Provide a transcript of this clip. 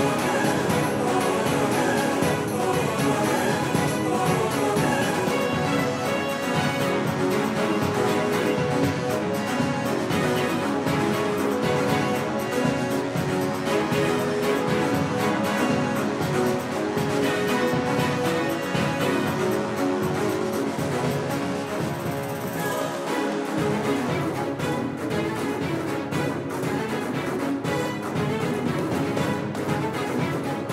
(no speech)